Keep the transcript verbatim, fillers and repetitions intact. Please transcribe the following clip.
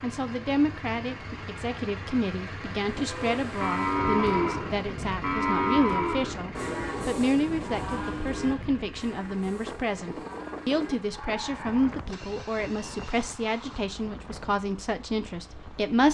And so the Democratic Executive Committee began to spread abroad the news that its act was not really official, but merely reflected the personal conviction of the members present. Yield to this pressure from the people, or it must suppress the agitation which was causing such interest. It must